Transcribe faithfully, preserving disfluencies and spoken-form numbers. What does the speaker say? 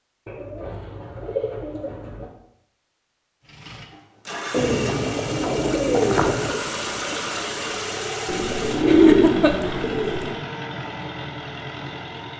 (no speech)